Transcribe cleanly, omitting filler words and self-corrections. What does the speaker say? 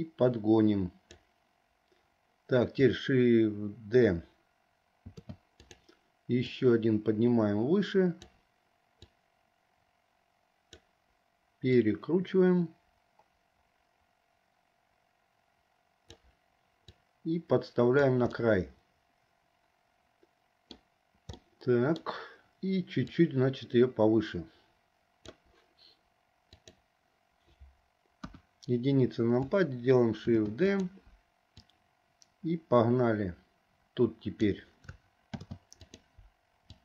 И подгоним. Так, теперь Shift-D. Еще один поднимаем выше. Перекручиваем. И подставляем на край. Так. И чуть-чуть, значит, ее повыше. Единица на нампаде. Делаем Shift-D. И погнали. Тут теперь